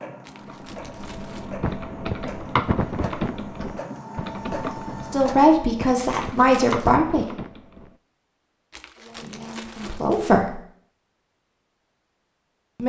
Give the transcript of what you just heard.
Still red because that miser Bartley. Young man from Clover.